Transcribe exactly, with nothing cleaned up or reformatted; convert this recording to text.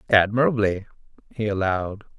admirably, he allowed.